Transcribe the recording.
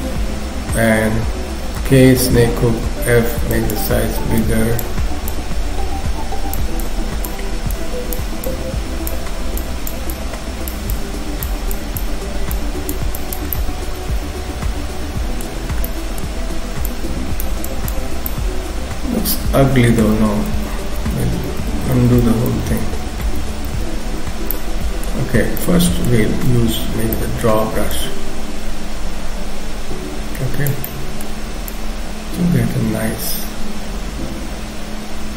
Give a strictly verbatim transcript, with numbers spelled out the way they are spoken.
and K snake hook F, make the size bigger. Looks ugly though, no. We'll undo the whole thing. Okay, first we'll use maybe the draw brush. Okay, to get a nice